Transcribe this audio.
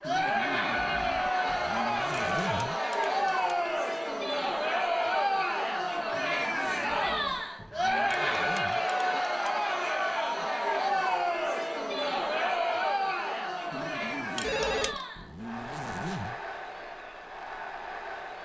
(no speech)